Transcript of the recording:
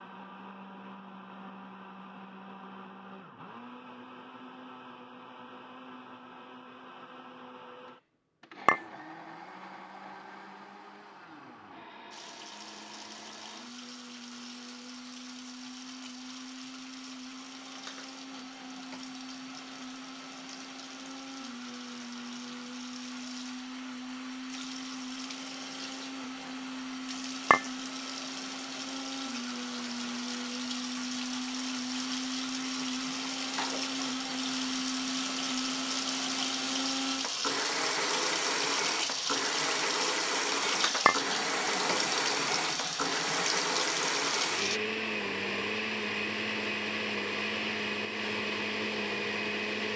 (no speech)